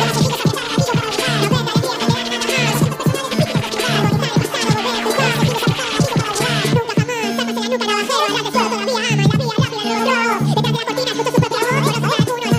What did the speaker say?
(no speech)